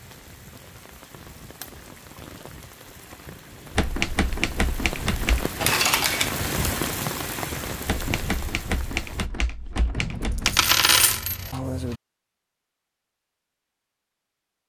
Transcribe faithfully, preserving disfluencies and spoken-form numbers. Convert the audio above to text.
(no speech)